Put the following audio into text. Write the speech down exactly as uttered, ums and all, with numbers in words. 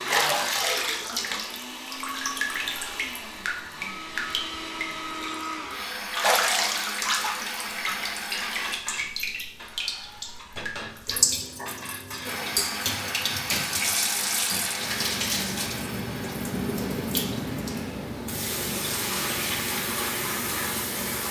(no speech)